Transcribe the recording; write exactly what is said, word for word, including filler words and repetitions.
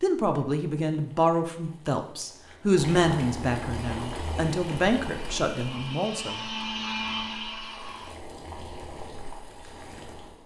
Then probably he began to borrow from Phelps, who is Manton's backer now, until the banker shut down him also.